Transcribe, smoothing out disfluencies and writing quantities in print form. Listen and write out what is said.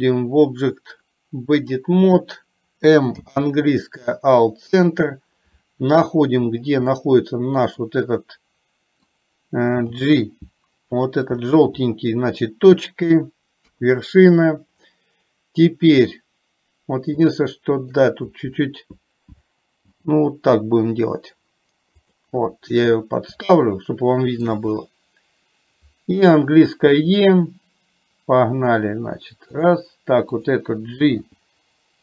в Object BeditMod, M английская Alt Center. Находим, где находится наш вот этот G. Вот этот желтенький, значит, точкой, вершина. Теперь, вот единственное, что да, тут чуть-чуть, ну вот так будем делать. Вот, я ее подставлю, чтобы вам видно было. И английское E. Погнали, значит, раз. Так, вот этот G